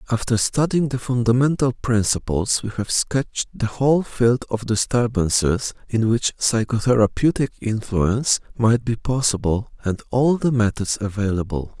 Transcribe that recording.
After studying the fundamental principles, we have sketched the whole field of disturbances in which psychotherapeutic influence might be possible and all the methods available.